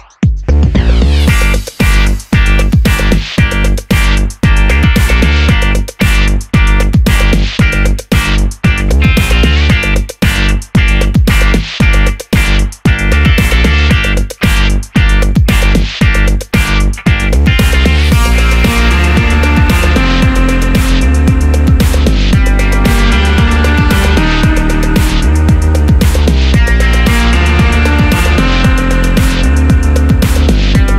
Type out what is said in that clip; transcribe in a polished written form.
(no speech)